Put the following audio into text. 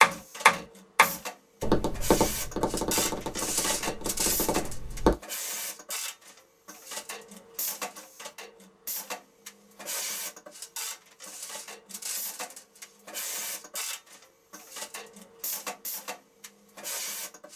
(no speech)